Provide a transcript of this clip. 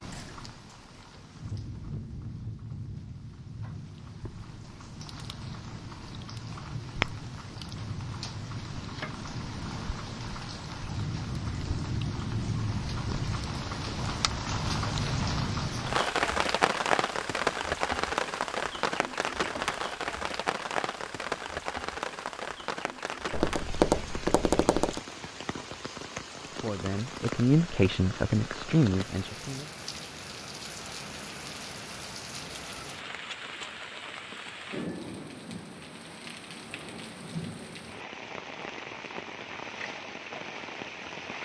Then, the communications of an extremely interesting...